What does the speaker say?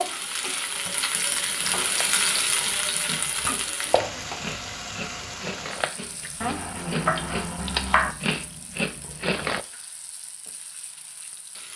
(no speech)